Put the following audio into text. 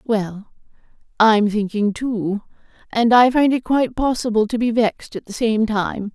Well, I'm thinking too, and I find it quite possible to be vexed at the same time.